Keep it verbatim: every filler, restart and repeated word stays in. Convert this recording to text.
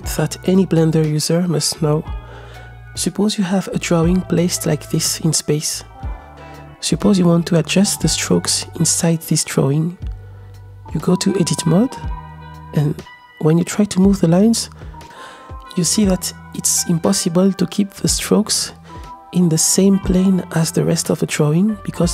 that any Blender user must know. Suppose you have a drawing placed like this in space. Suppose you want to adjust the strokes inside this drawing. You go to Edit Mode, and when you try to move the lines, you see that it's impossible to keep the strokes in the same plane as the rest of the drawing because